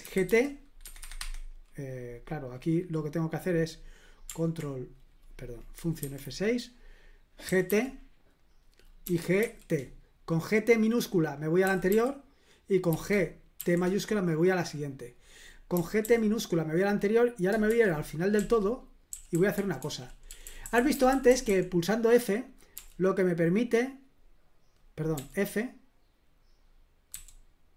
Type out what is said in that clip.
GT, claro, aquí lo que tengo que hacer es función F6, GT y GT. Con GT minúscula me voy a la anterior y con GT mayúscula me voy a la siguiente. Con GT minúscula me voy a la anterior y ahora me voy a ir al final del todo y voy a hacer una cosa. Has visto antes que pulsando F lo que me permite, F,